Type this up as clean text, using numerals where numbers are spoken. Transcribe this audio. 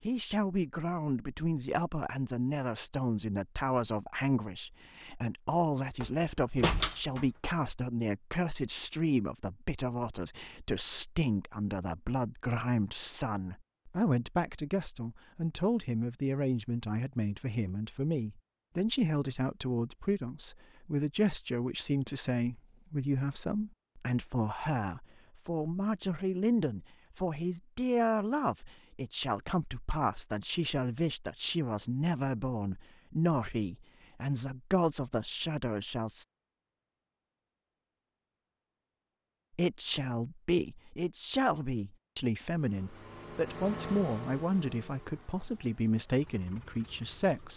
He shall be ground between the upper and the nether stones in the towers of Anguish, and all that is left of him shall be cast on the accursed stream of the bitter waters, to stink under the blood-grimed sun." I went back to Gaston and told him of the arrangement I had made for him and for me. Then she held it out towards Prudence, with a gesture which seemed to say, "Will you have some?" "And for her, for Marjorie Linden, for his dear love, it shall come to pass that she shall wish that she was never born, nor he, and the gods of the shadows shall... It shall be, actually feminine, that once more I wondered if I could possibly be mistaken in the creature's sex.